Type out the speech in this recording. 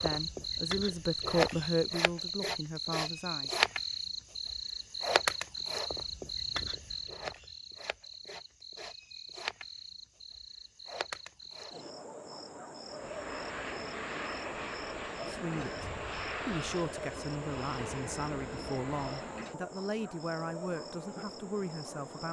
Then, as Elizabeth caught the hurt, bewildered look in her father's eyes, "You were sure to get another rise in salary before long. That the lady where I work doesn't have to worry herself about